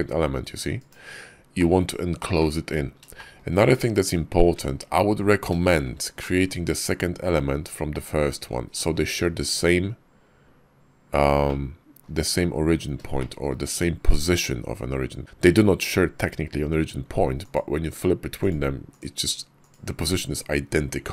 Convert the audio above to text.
element, you see. You want to enclose it in. Another thing that's important, I would recommend creating the second element from the first one, so they share the same origin point, or the same position of an origin. They do not share technically an origin point, but when you flip between them, it's just the position is identical.